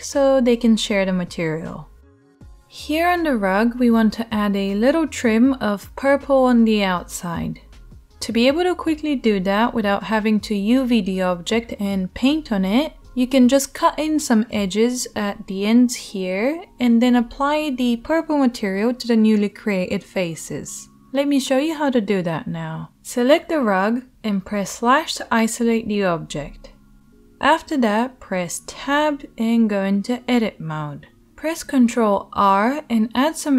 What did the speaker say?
so they can share the material. Here on the rug, we want to add a little trim of purple on the outside. To be able to quickly do that without having to UV the object and paint on it, you can just cut in some edges at the ends here and then apply the purple material to the newly created faces. Let me show you how to do that now. Select the rug and press / to isolate the object. After that, press Tab and go into edit mode. Press Ctrl R and add some